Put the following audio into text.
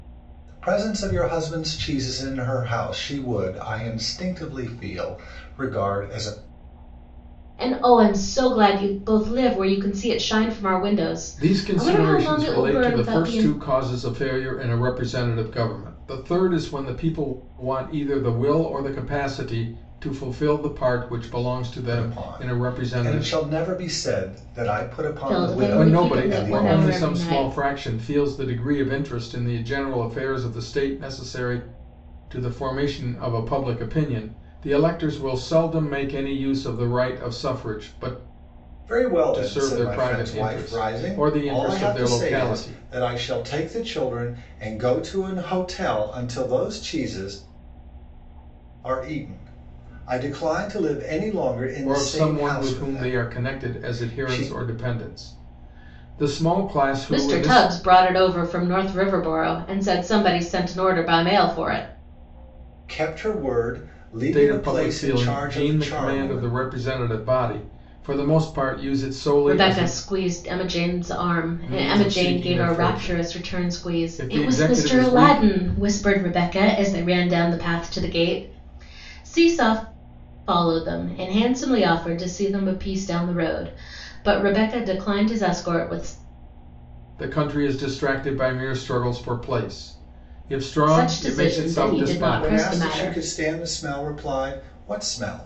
The presence of your husband's cheeses in her house she would, I instinctively feel, regard as a... And oh, I'm so glad you both live where you can see it shine from our windows. These considerations relate to the first two causes of failure in a representative government. The third is when the people want either the will or the capacity to fulfill the part which belongs to them in a representative. And it shall never be said that I put upon the will. When nobody, or only some small fraction, feels the degree of interest in the general affairs of the state necessary to the formation of a public opinion, the electors will seldom make any use of the right of suffrage, but very well to serve their private interests or the interest of their locality. That I shall take the children and go to an hotel until those cheeses are eaten. I decline to live any longer in the same house with whom they are connected as adherents or dependents. The small class who... Mr. Tubbs brought it over from North Riverboro and said somebody sent an order by mail for it. Kept her word, leaving a place in charge of the command of the representative body. For the most part, use it solely. Rebecca squeezed Emma Jane's arm, and Emma Jane gave her a rapturous return squeeze. It was Mr. Aladdin, whispered Rebecca as they ran down the path to the gate. Seesaw followed them and handsomely offered to see them a piece down the road, but Rebecca declined his escort with... The country is distracted by mere struggles for place. If strong, it makes itself despised. When asked if she could stand the smell, replied, "What smell?"